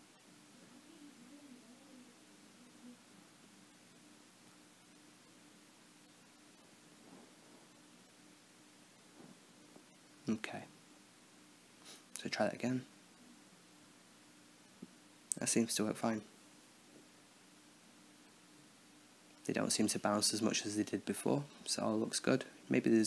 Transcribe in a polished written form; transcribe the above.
Okay, so try that again. That seems to work fine. They don't seem to bounce as much as they did before, so all looks good. Maybe there's